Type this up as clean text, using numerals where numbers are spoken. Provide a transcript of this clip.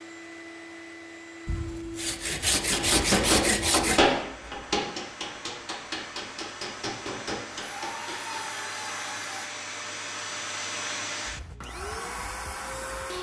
(no speech)